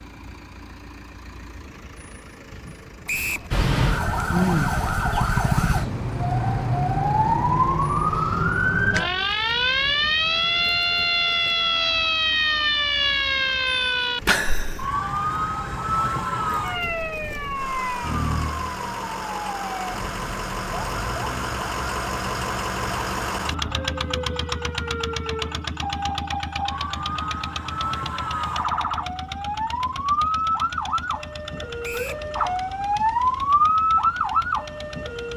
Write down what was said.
(no speech)